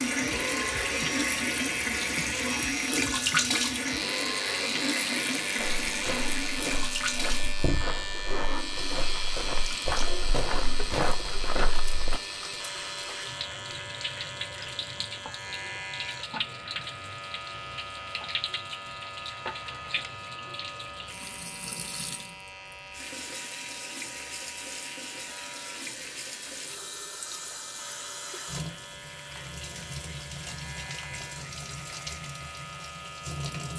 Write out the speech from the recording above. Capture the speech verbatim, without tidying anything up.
(no speech)